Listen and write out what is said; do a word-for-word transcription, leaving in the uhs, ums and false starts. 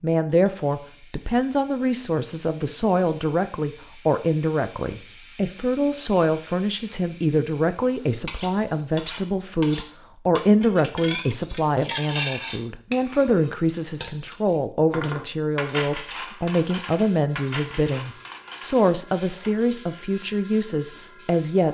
Man, therefore, depends on the resources of the soil directly or indirectly. A fertile soil furnishes him either directly a supply of vegetable food or indirectly a supply of animal food. Man further increases his control over the material world by making other men do his bidding, source of a series of future uses as yet